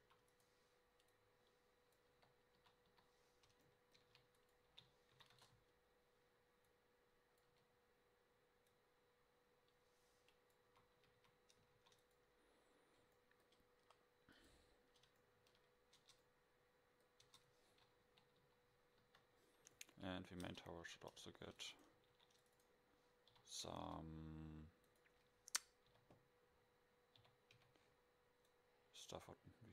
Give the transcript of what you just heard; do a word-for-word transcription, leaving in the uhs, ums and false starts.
And the main tower should also get some stuff what we